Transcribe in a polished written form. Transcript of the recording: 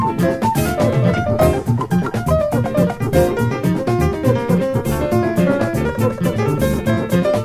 (no speech)